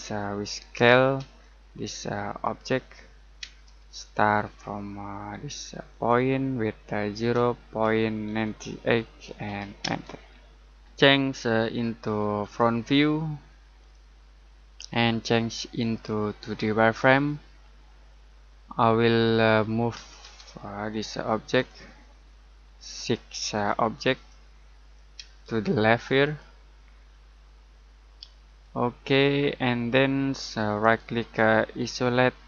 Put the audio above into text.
we scale this object, start from this point with 0.98 and enter. Change into front view and change into 2D wireframe. I will move this object 6 object to the left here. Okay, and then right click isolate